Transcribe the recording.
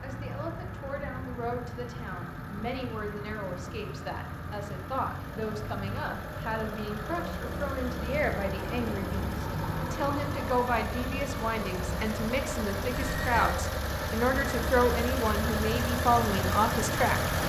As the elephant tore down the road to the town, many were the narrow escapes that, as it thought, those coming up had of being crushed or thrown into the air by the angry beast. Tell him to go by devious windings and to mix in the thickest crowds, in order to throw anyone who may be following off his track.